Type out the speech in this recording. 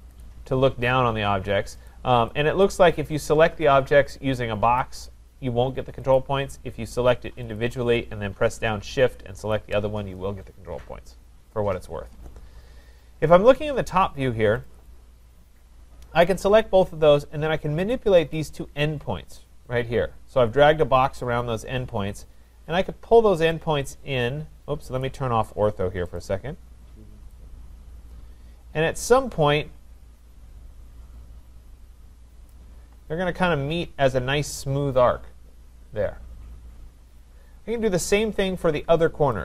to look down on the objects. And it looks like if you select the objects using a box, you won't get the control points. If you select it individually and then press down Shift and select the other one, you will get the control points, for what it's worth. If I'm looking in the top view here, I can select both of those, and then I can manipulate these two endpoints right here. So I've dragged a box around those endpoints, and I could pull those endpoints in. Oops, let me turn off ortho here for a second. And at some point, they're going to kind of meet as a nice smooth arc there. I can do the same thing for the other corners.